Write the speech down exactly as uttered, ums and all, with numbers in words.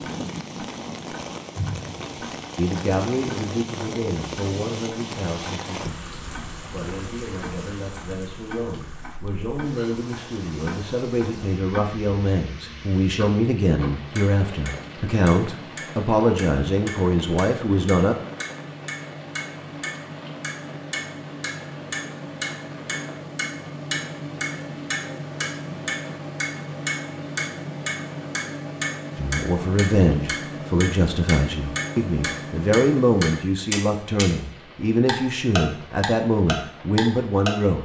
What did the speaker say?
Ele diablo existe por dentro, for one hundred thousand people. Boa noite, my brother, not that is for Rome. Where Jean remained in the studio to celebrate the painter Raphael Mengs, whom we shall meet again hereafter. The Count, apologizing for his wife who was not up. Or for revenge, fully justifies you. Believe me, the very moment you see luck turning, even if you should, at that moment, win but one rope,